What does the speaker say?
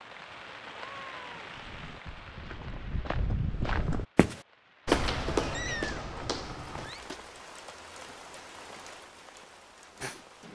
(no speech)